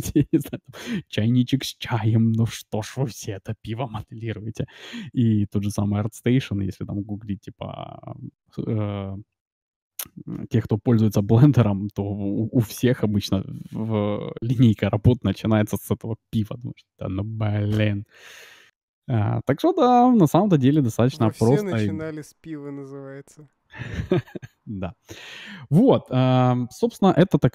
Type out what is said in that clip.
чайничек с чаем, ну что ж вы все это пиво моделируете? И тот же самый ArtStation, если там гуглить, типа, тех, кто пользуется блендером, то у всех обычно линейка работ начинается с этого пива. Ну, блин. Так что да, на самом-то деле достаточно просто. Все начинали с пива, называется. Да. Вот, собственно, это такая